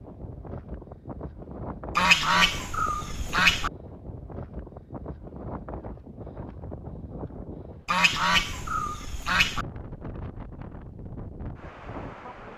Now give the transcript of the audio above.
(no speech)